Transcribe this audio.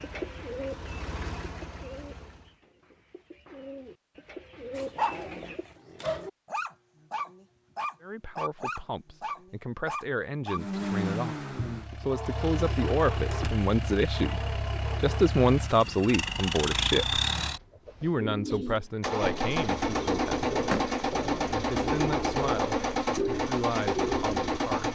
Very powerful pumps and compressed air engines to drain it off, so as to close up the orifice from whence it issued, just as one stops a leak on board a ship. "You were none so pressed until I came," he protested, with his thin lips smiled, his blue eyes were oddly hard.